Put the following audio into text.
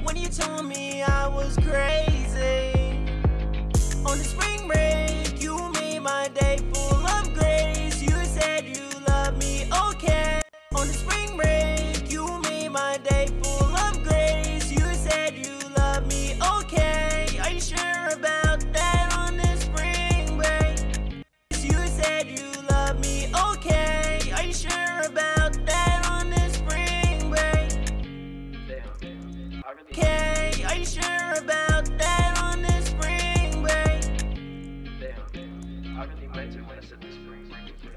when you told me I was crazy. On the spring break, you made my day full of grace. You said you love me, okay. On the spring break, you made my day full of grace. You said you love me, okay. Are you sure about that? On the spring break, you said you love me, okay. Are you sure about that? On the spring break, okay. Are you sure about that? On the spring break, I really meant it when I said the spring break.